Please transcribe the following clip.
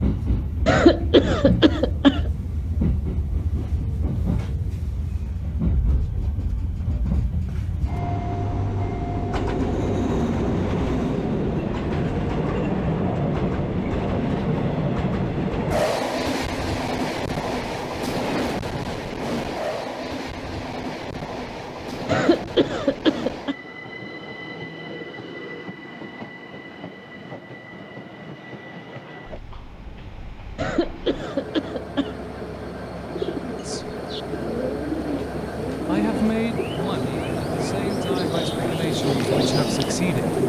I have made money at the same time by speculations which have succeeded.